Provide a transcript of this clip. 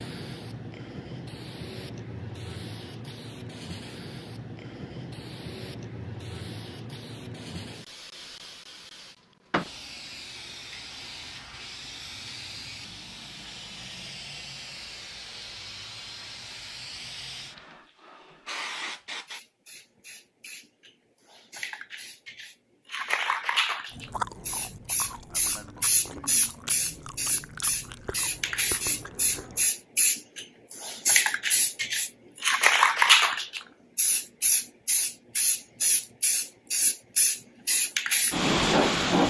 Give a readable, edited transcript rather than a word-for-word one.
(no speech)